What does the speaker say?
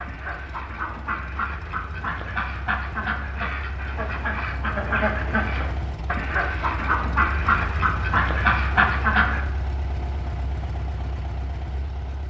(no speech)